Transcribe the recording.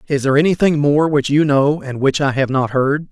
Is there anything more which you know and which I have not heard?